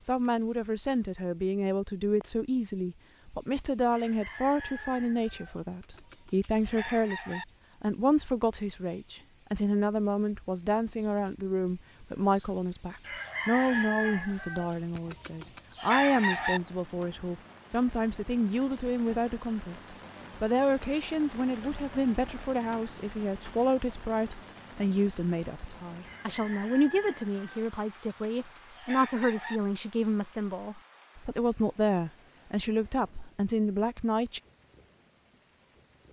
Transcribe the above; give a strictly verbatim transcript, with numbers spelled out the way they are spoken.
Some men would have resented her being able to do it so easily, but Mister Darling had far too fine a nature for that. He thanked her carelessly, and at once forgot his rage, and in another moment was dancing around the room with Michael on his back. "No, no," Mister Darling always said, "I am responsible for it all." Sometimes the thing yielded to him without a contest, but there were occasions when it would have been better for the house if he had swallowed his pride and used a made-up tie. "I shall know when you give it to me," he replied stiffly, and not to hurt his feelings she gave him a thimble. But it was not there, and she looked up, and in the black night